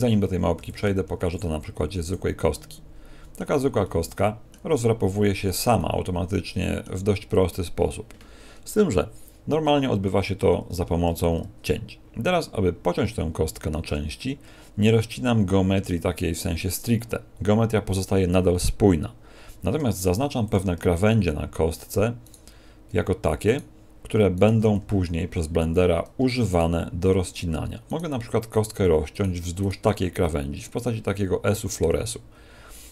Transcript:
Zanim do tej małpki przejdę, pokażę to na przykładzie zwykłej kostki. Taka zwykła kostka rozrapowuje się sama automatycznie w dość prosty sposób. Z tym, że normalnie odbywa się to za pomocą cięć. Teraz, aby pociąć tę kostkę na części, nie rozcinam geometrii takiej w sensie stricte. Geometria pozostaje nadal spójna. Natomiast zaznaczam pewne krawędzie na kostce jako takie, które będą później przez Blendera używane do rozcinania. Mogę na przykład kostkę rozciąć wzdłuż takiej krawędzi, w postaci takiego S-u floresu.